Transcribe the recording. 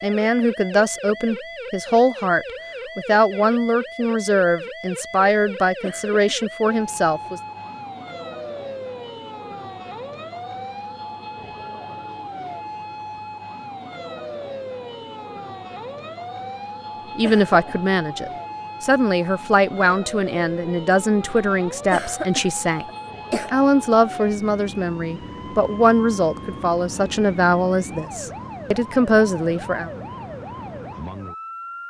A man who could thus open his whole heart without one lurking reserve, inspired by consideration for himself, was even if I could manage it. Suddenly, her flight wound to an end in a dozen twittering steps, and she sank. Alan's love for his mother's memory, but one result could follow such an avowal as this. Waited composedly for Alan.